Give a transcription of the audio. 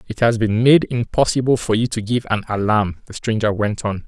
It has been made impossible for you to give an alarm, the stranger went on.